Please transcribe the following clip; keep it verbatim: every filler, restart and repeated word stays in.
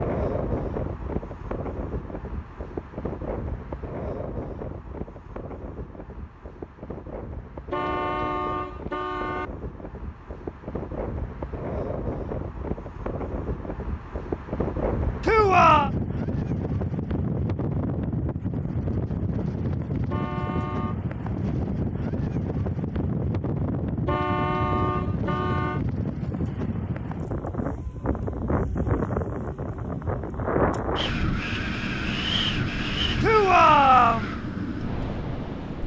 Tua! Tua!